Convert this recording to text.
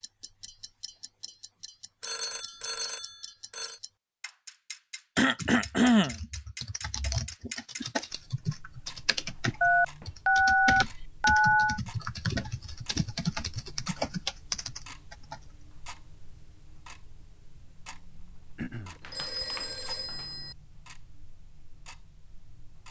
(no speech)